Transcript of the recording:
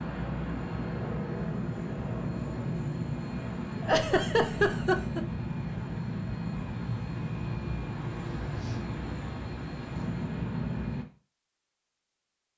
(no speech)